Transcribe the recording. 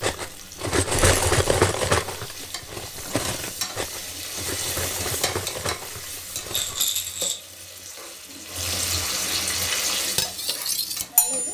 (no speech)